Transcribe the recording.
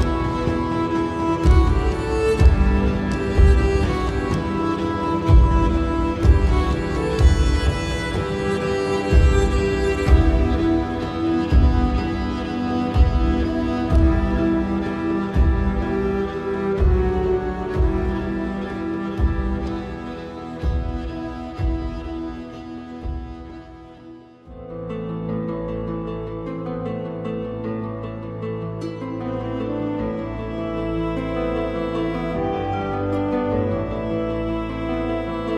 (no speech)